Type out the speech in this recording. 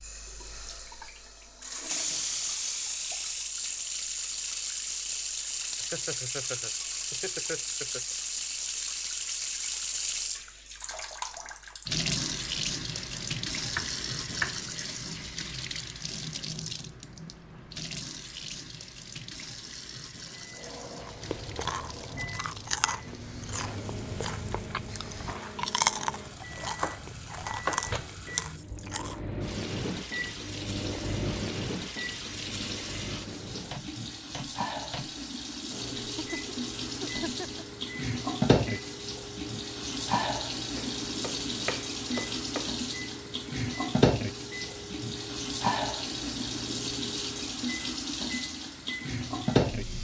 (no speech)